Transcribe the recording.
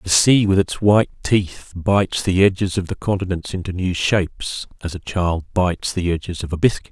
The sea with its white teeth bites the edges of the continents into new shapes, as a child bites the edges of a biscuit.